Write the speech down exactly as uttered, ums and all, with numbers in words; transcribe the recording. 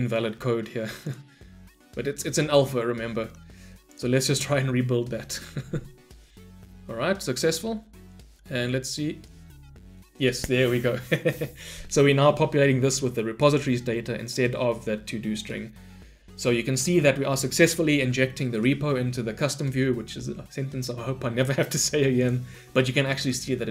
invalid code here. But it's, it's an alpha, remember. So let's just try and rebuild that. Alright, successful. And let's see. Yes, there we go. So we're now populating this with the repositories data instead of the to-do string. So you can see that we are successfully injecting the repo into the custom view, which is a sentence I hope I never have to say again. But you can actually see that